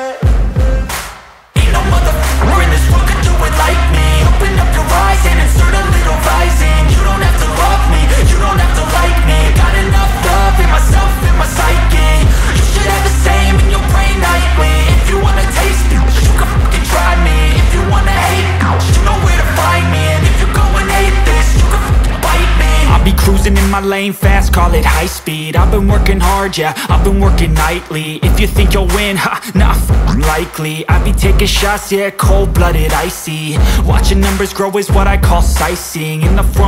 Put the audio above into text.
Ain't no motherfucker in this world could do it like me. Open up your eyes and insert a little rising. You don't have to love me, you don't have to like me. Got enough love in myself, in my psyche. You should have the same in your brain nightly. If you wanna taste me, you can fucking try me. If you wanna hate, you know where to find me. And if you're going hate this, you can fucking bite me. I'll be cruising in my lane fast, call it high speed. I've been working hard, yeah, I've been working nightly. If you think you'll win, ha, not likely. I be taking shots, yeah, cold-blooded, icy. Watching numbers grow is what I call sightseeing. In the front